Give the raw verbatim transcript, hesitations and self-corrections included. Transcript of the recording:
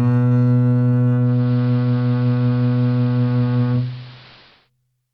(no speech)